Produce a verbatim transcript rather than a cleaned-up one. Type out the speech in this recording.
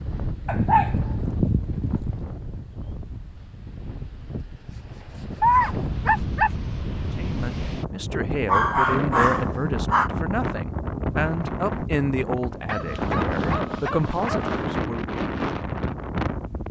Entertainment, Mister Hale put in the advertisement for nothing, and up in the old attic there the compositors were